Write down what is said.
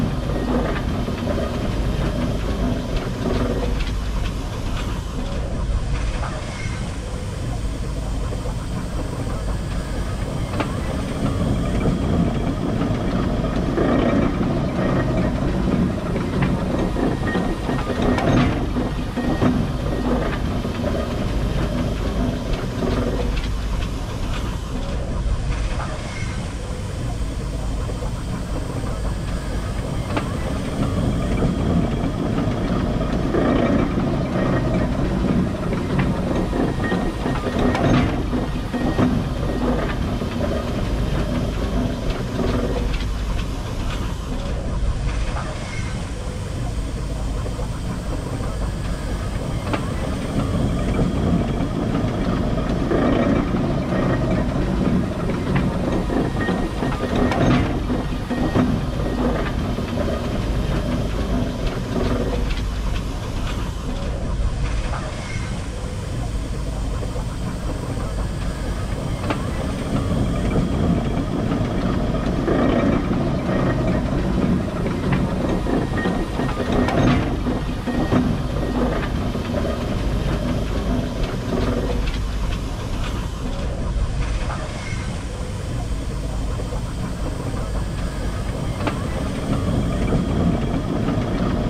(no speech)